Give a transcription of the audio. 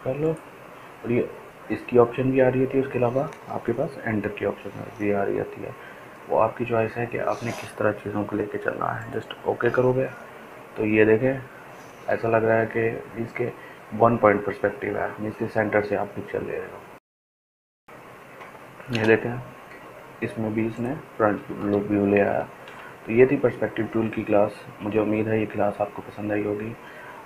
Hello, और ये इसकी ऑप्शन भी आ रही थी। उसके अलावा आपके पास एंटर की ऑप्शन भी आ रही है। वो आपकी चॉइस है कि आपने किस तरह चीज़ों को लेके चलना है। जस्ट ओके करोगे तो ये देखें, ऐसा लग रहा है कि इसके 1 पॉइंट पर्सपेक्टिव है, इसके सेंटर से आप पिक्चर ले रहे हो। ये देखें, इसमें भी इसने फ्रंट लुक व्यू ले आया। तो ये थी पर्सपेक्टिव टूल की क्लास। मुझे उम्मीद है ये क्लास आपको पसंद आई होगी।